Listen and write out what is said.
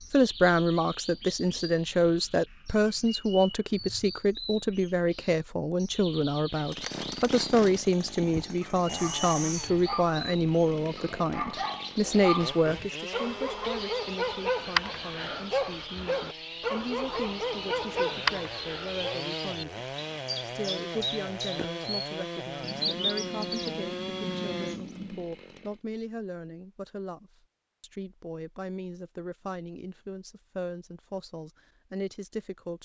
Phyllis Brown remarks that this incident shows that persons who want to keep a secret ought to be very careful when children are about, but the story seems to me to be far too charming to require any moral of the kind. Miss Naden's work is distinguished by rich imagery, fine colour and sweet music, and these are things for which we should be grateful wherever we find them. Still, it would be ungenerous not to recognise that Mary Carpenter gave to the children of the poor not merely her learning, but her love. Street boy by means of the refining influence of ferns and fossils, and it is difficult